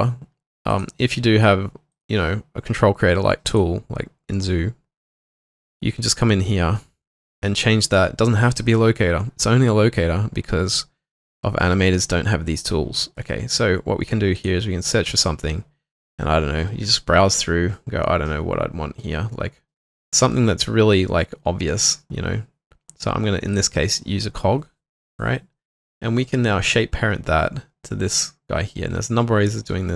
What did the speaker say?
if you do have, you know, a control creator like tool, like in Zoo, you can just come in here and change that. It doesn't have to be a locator. It's only a locator because of animators don't have these tools. Okay, so what we can do here is we can search for something, and I don't know, you just browse through, go, I don't know what I'd want here, like something that's really like obvious, you know. So I'm gonna, in this case, use a cog, right? And we can now shape parent that to this guy here. And there's a number of ways of doing this.